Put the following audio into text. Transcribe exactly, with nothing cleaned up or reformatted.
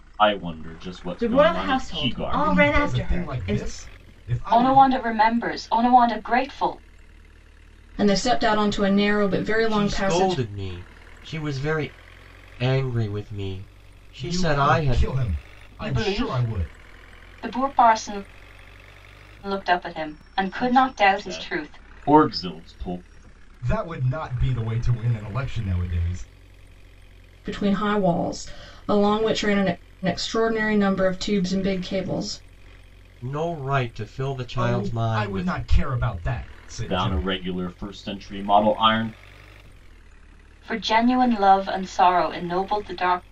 I wonder just what's the going on. The royal household all ran after her. Like this? Onawandah remembers. Onawandah grateful. And they stepped out onto a narrow but very long she passage. She scolded me. She was very angry with me. She you said I had... kill him. I'm sure I would. The poor parson looked up at him and could not doubt his truth. Orgzild's told. That would not be the way to win an election nowadays. Between high walls, along which ran an, an extraordinary number of tubes and big cables. No right to fill the child's oh, mind I would with... not care about that. Down a regular first century model iron. For genuine love and sorrow ennobled the dark